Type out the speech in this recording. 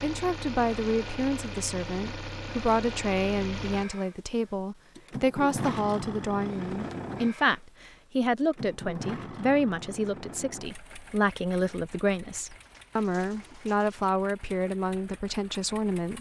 Interrupted by the reappearance of the servant, who brought a tray and began to lay the table, they crossed the hall to the drawing room. In fact, he had looked at 20 very much as he looked at 60, lacking a little of the greyness. Summer, not a flower appeared among the pretentious ornaments.